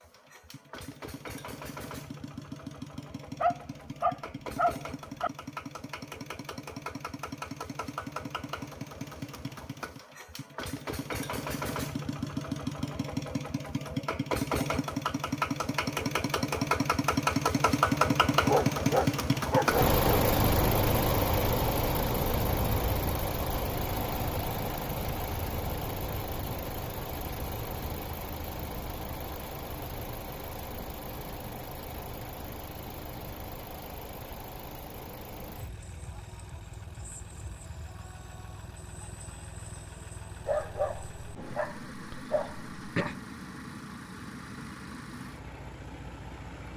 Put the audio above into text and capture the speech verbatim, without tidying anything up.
(no speech)